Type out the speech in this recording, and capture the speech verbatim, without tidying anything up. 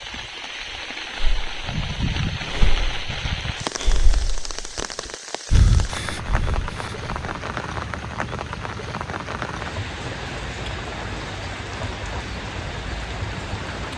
(no speech)